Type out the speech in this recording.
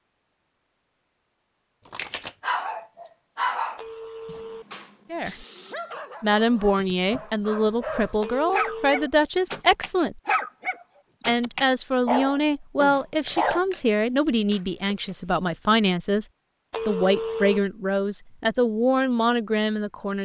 There. Madame Bornier and the little cripple girl? Cried the Duchess. Excellent! And as for Leone, well, if she comes here, nobody need be anxious about my finances. The white, fragrant rose, at the worn monogram in the corner